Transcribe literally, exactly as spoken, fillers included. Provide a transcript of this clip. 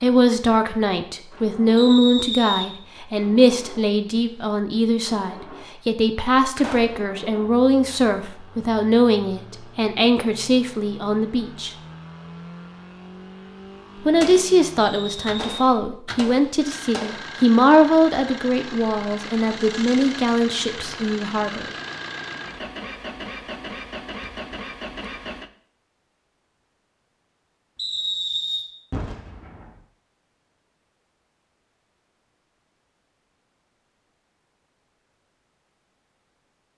It was dark night, with no moon to guide, and mist lay deep on either side. Yet they passed the breakers and rolling surf without knowing it, and anchored safely on the beach. When Odysseus thought it was time to follow, he went to the city. He marveled at the great walls and at the many gallant ships in the harbor.